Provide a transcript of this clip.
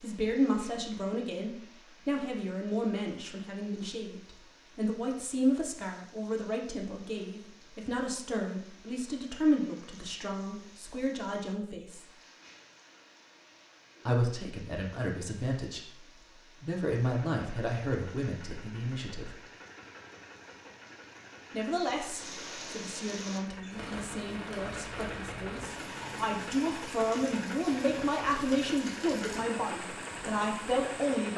His beard and moustache had grown again, now heavier and more mannish from having been shaved, and the white seam of a scar over the right temple gave, if not a stern, at least a determined look to the strong, square-jawed young face. I was taken at an utter disadvantage. Never in my life had I heard of women taking the initiative. Nevertheless, said the Sieur de la Montagne in the same hoarse, breathless voice, I do affirm and will make my affirmation good with my body, that I felt only